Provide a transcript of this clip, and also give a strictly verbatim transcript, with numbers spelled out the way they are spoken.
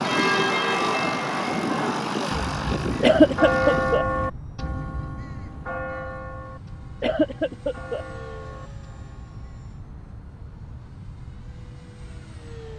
(no speech)